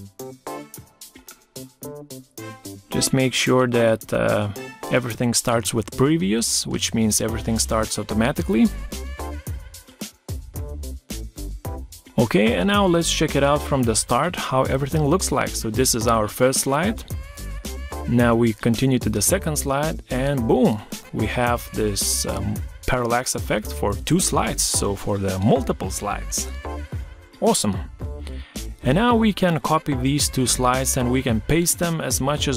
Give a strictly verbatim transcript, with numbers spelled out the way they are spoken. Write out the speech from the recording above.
Just make sure that uh, everything starts with previous, which means everything starts automatically. Okay, and now let's check it out from the start, how everything looks like. So this is our first slide. Now we continue to the second slide, and boom, we have this um, parallax effect for two slides, so for the multiple slides. Awesome. And now we can copy these two slides and we can paste them as much as